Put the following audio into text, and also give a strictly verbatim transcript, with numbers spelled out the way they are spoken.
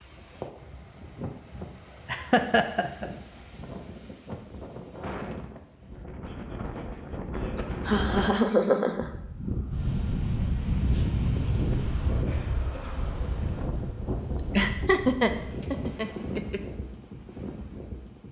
(no speech)